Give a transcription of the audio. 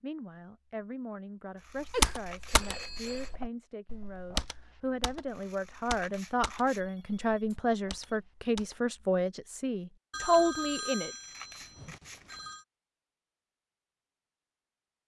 Meanwhile, every morning brought a fresh surprise from that dear, painstaking Rose, who had evidently worked hard and thought harder in contriving pleasures for Katie's first voyage at sea. Told me in it.